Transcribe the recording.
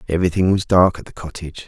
Everything was dark at the cottage.